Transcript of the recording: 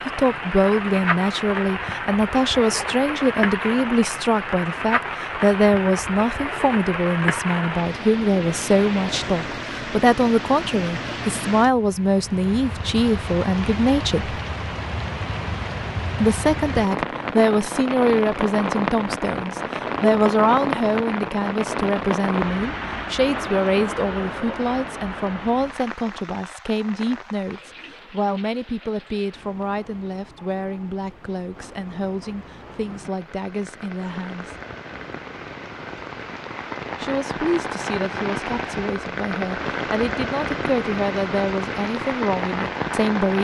He talked boldly and naturally, and Natasha was strangely and agreeably struck by the fact that there was nothing formidable in this man about whom there was so much talk, but that on the contrary, his smile was most naive, cheerful, and good-natured. In the second act, there was scenery representing tombstones. There was a round hole in the canvas to represent the moon, shades were raised over the footlights, and from horns and contrabass came deep notes, while many people appeared from right and left wearing black cloaks and holding things like daggers in their hands. She was pleased to see that he was captivated by her, and it did not occur to her that there was anything wrong in it. Same